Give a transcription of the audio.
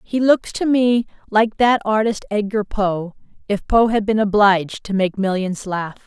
He looks to me like that artist Edgar Poe, if Poe had been obliged to make millions laugh.